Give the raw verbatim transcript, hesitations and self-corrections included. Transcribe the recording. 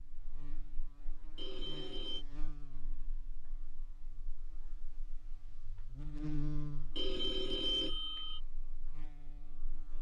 (no speech)